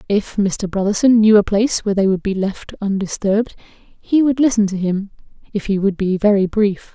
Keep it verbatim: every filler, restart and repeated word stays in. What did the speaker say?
If Mister Brotherson knew a place where they would be left undisturbed, he would listen to him, if he would be very brief.